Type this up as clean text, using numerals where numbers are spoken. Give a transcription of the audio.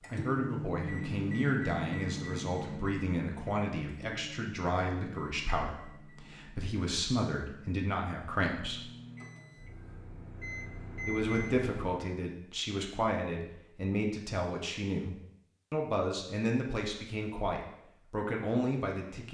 I heard of a boy who came near dying as the result of breathing in a quantity of extra dry licorice powder, but he was smothered and did not have cramps. It was with difficulty that she was quieted and made to tell what she knew. A little buzz, and then the place became quiet, broken only by the ticking